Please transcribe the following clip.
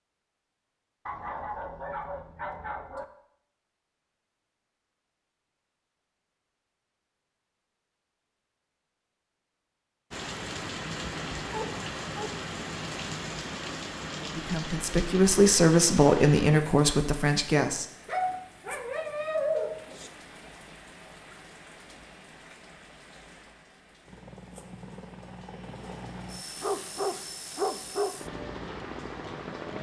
Become conspicuously serviceable in the intercourse with the French guests.